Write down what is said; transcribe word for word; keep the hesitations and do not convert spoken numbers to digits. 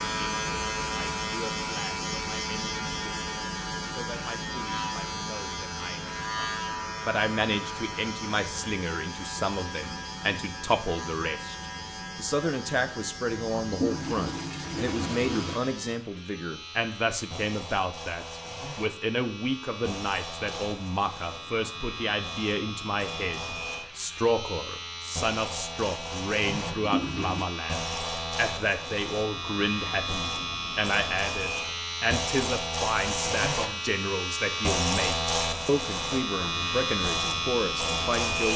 I do a plan when my minions so that my fools might know that I am coming. But I managed to empty my slinger into some of them and to topple the rest. The southern attack was spreading along the whole front, and it was made with unexampled vigor. And thus it came about that, within a week of the night that old Maka first put the idea into my head, Strawkor, son of Strok, reigned throughout Vlamaland. At that they all grinned happily, and I added, and 'tis a fine staff of generals that he'll make. Oak and Cleburne and Breckenridge and Forest and Fighting Joe